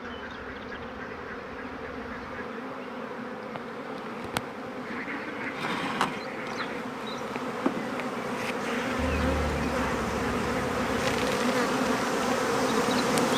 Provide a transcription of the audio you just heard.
(no speech)